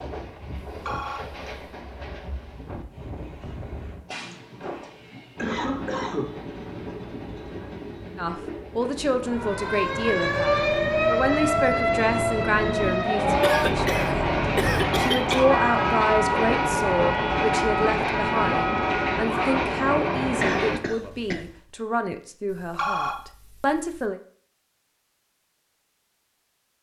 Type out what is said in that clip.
All the children thought a great deal of her, but when they spoke of dress and grandeur and beauty, she would draw out Guy's great sword, which he had left behind, and think how easy it would be to run it through her heart. Plentifully